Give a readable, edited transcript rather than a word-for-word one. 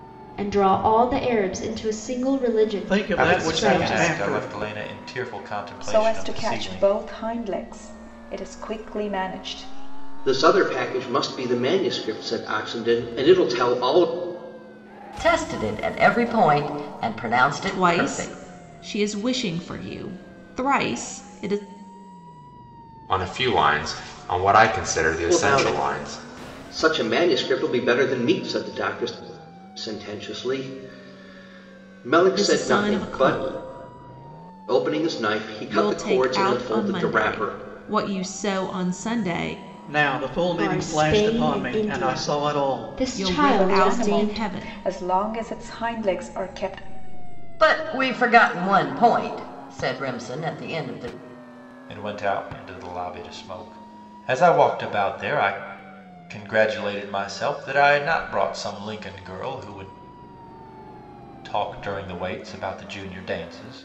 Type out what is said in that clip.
and draw all the Arabs into a single religion. Think of that which comes after. Left Elena in tearful contemplation so as to catch both hind legs. It is quickly managed. This other package must be the manuscript, said Oxenden, and it'll tell all. Tested it at every point and pronounced it twice. Perfect. She is wishing for you. Thrice, it is. On a few lines, on what I consider the essential lines. Such a manuscript will be better than meat, said the doctor sententiously. Melek said nothing, but opening his knife, he cut the cords and unfolded the wrapper. What you sow on Sunday. Now the full meaning flashed upon me, and I saw it all. This child out in heaven, as long as its hind legs are kept. But we've forgotten one point, said Remsen at the end of the. And went out into the lobby to smoke. As I walked about there, I congratulated myself that I had not brought some Lincoln girl who would talk during the waits about the junior dances.